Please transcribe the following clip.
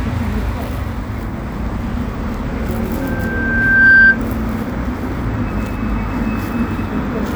(no speech)